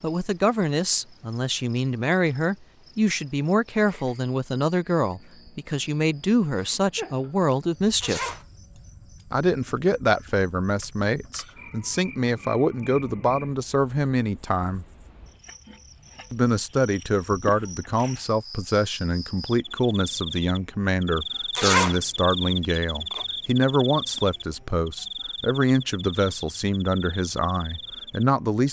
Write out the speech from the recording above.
But with a governess, unless you mean to marry her, you should be more careful than with another girl, because you may do her such a world of mischief." "I didn't forget that favor, messmates, and sink me if I wouldn't go to the bottom to serve him any time." It had been a study to have regarded the calm self-possession and complete coolness of the young commander during this startling gale. He never once left his post. Every inch of the vessel seemed under his eye, and not the least